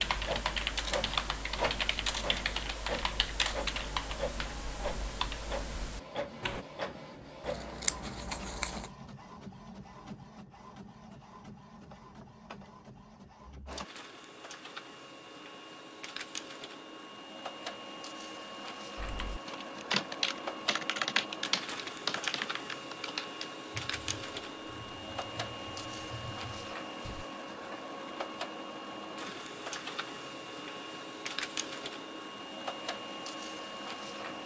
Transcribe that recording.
(no speech)